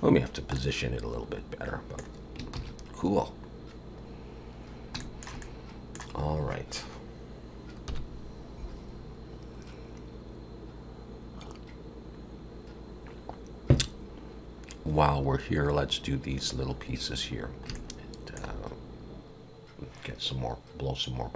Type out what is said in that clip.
Let me have to position it a little bit better, but cool. All right. While we're here, let's do these little pieces here and get some more, blow some more